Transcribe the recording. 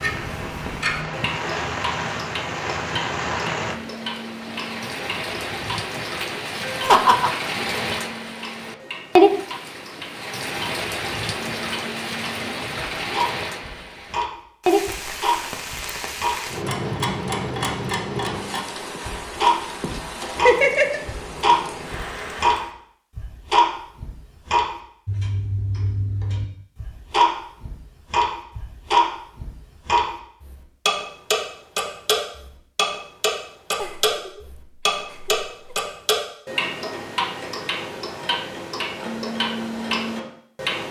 (no speech)